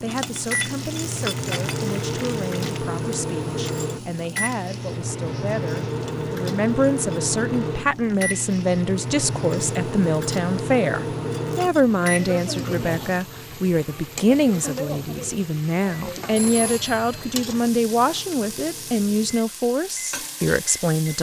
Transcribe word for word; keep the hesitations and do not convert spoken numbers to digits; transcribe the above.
They had the soap company's circular in which to arrange proper speech, and they had, what was still better, the remembrance of a certain patent medicine vendor's discourse at the Milltown Fair. "Never mind," answered Rebecca. "We are the beginnings of ladies, even now." "And yet a child could do the Monday washing with it, and use no force?" here explained the